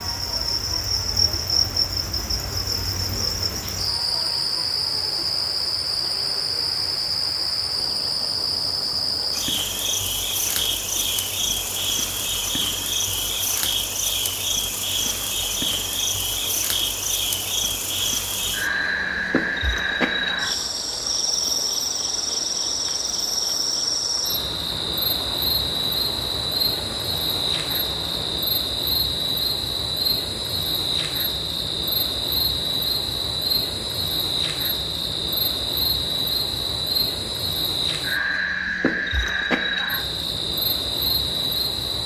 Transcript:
(no speech)